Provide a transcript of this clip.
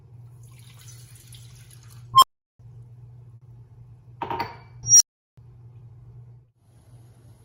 (no speech)